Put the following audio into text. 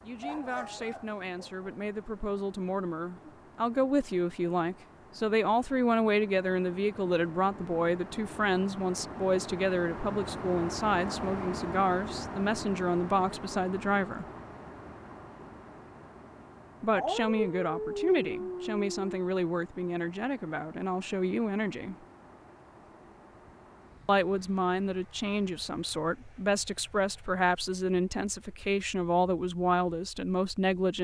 Eugene vouchsafed no answer, but made the proposal to Mortimer. "I'll go with you if you like." So they all three went away together in the vehicle that had brought the boy, the two friends, once boys together at a public school inside, smoking cigars, the messenger on the box beside the driver. But show me a good opportunity. Show me something really worth being energetic about, and I'll show you energy. Lightwood's mind that a change of some sort, best expressed perhaps as an intensification of all that was wildest and most negligent